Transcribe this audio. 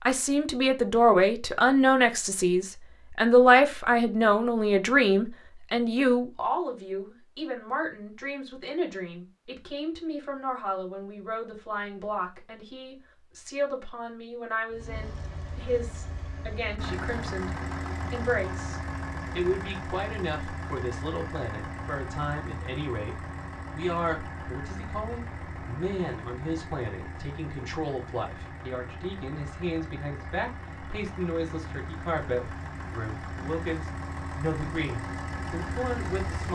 I seemed to be at the doorway to unknown ecstasies, and the life I had known only a dream, and you, all of you, even Martin, dreams within a dream. It came to me from Norhala when we rode the flying block, and he sealed upon me when I was in his, again she crimsoned, embrace. It would be quite enough for this little planet, for a time at any rate. We are, what does he call him? Man on his planet, taking control of life. The Archdeacon, his hands behind his back, paced the noiseless turkey carpet. Room. Wilkins, no the green. The one with the small